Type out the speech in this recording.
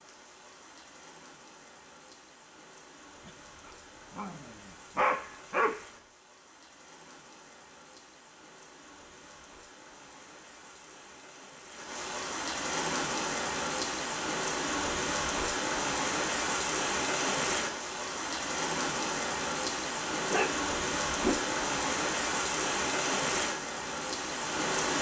(no speech)